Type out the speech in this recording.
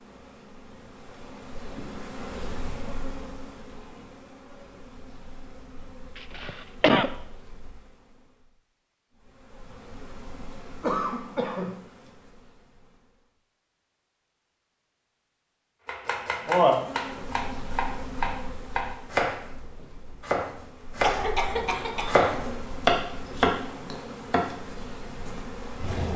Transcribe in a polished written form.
Boa.